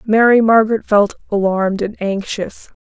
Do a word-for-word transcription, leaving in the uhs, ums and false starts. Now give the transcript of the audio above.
Mary Margaret felt alarmed and anxious.